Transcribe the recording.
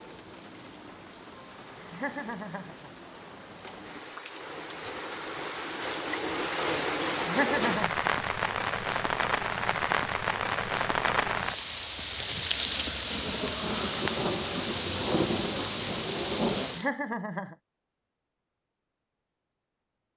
(no speech)